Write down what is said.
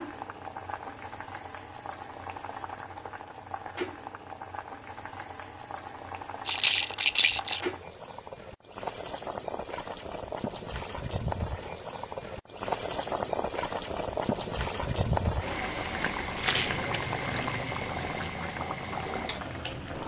(no speech)